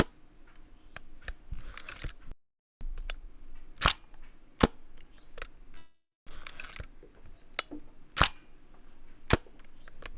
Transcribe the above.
(no speech)